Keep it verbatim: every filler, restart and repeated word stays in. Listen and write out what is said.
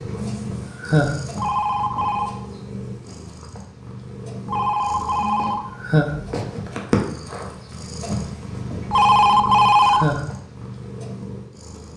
Huh. Huh. Huh.